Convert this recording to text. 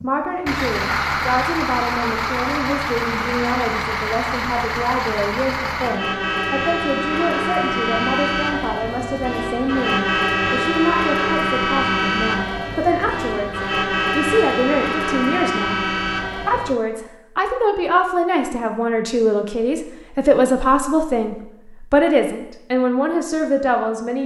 Margaret and June, dodging about among the family histories and genealogies of the Western Public Library years before, had come to a jubilant certainty that Mother's grandfather must have been the same name, but she did not feel quite so positive now. But then afterwards, you see I've been married 15 years now. Afterwards, I think it would be awfully nice to have 1 or 2 little kiddies, if it was a possible thing. But it isn't, and when one has served the devil as many